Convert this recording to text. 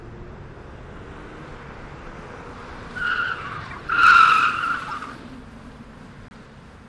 (no speech)